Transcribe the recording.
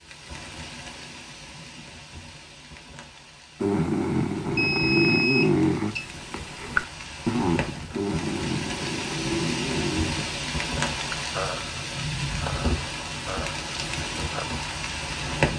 (no speech)